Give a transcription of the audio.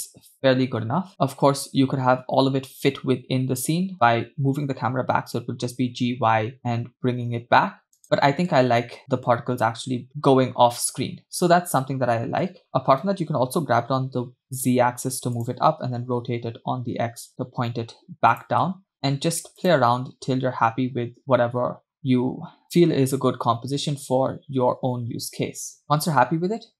fairly good enough. Of course, you could have all of it fit within the scene by moving the camera back, so it would just be G, Y, and bringing it back. But I think I like the particles actually going off screen. So that's something that I like. Apart from that, you can also grab it on the Z axis to move it up and then rotate it on the X to point it back down, and just play around till you're happy with whatever you feel is a good composition for your own use case. Once you're happy with it,